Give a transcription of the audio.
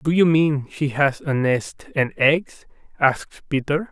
"Do you mean she has a nest and eggs?" asks Peter.